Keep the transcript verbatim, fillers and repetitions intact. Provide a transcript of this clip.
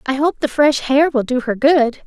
I hope the fresh hair will do her good.